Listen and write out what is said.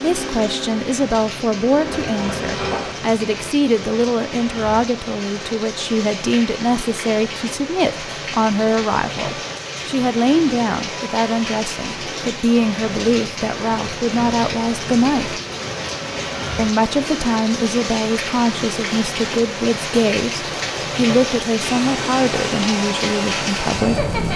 This question Isabel forbore to answer, as it exceeded the little interrogatory to which she had deemed it necessary to submit on her arrival. She had lain down without undressing, it being her belief that Ralph would not outlast the night. During much of the time Isabel was conscious of Mr. Goodwood's gaze. He looked at her somewhat harder than he usually looked in public,